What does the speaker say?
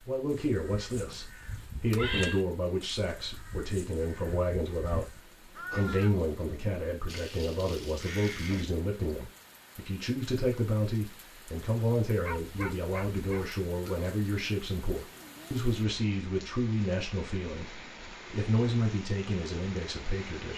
Why, look here, what's this? He opened the door by which sacks were taken in from wagons without, and dangling from the cathead projecting above it was the rope used in lifting them. If you choose to take the bounty and come voluntarily, you'll be allowed to go ashore whenever your ship's in port. This was received with truly national feeling. If noise might be taken as an index of patriotism,